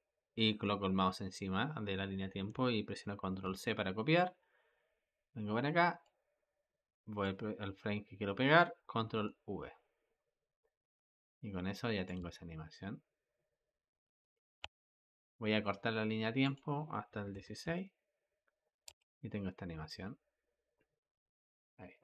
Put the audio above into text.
y coloco el mouse encima de la línea de tiempo y presiono Control C para copiar. Vengo para acá, voy al frame que quiero pegar, Control V. Y con eso ya tengo esa animación. Voy a cortar la línea de tiempo hasta el 16 y tengo esta animación. Ahí está.